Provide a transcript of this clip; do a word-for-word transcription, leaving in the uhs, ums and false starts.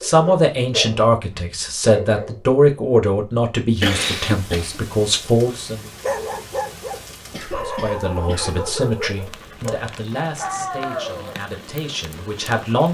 Some of the ancient architects said that the Doric order ought not to be used for temples because false and by the laws of its symmetry, and at the last stage of the adaptation, which had long